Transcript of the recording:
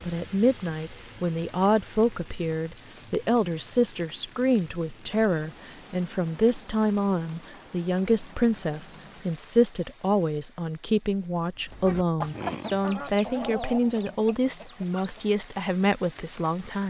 But at midnight, when the odd folk appeared, the elder sister screamed with terror, and from this time on the youngest Princess insisted always on keeping watch alone. But I think your opinions are the oldest and mustiest I have met with this long time.